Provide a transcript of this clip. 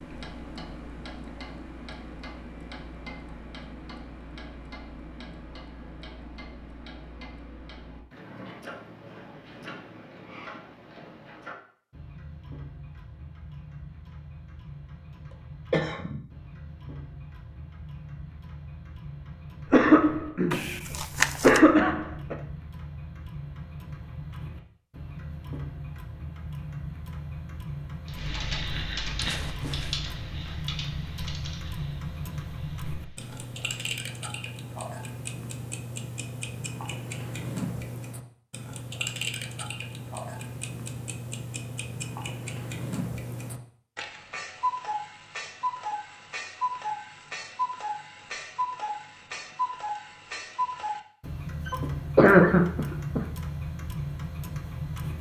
(no speech)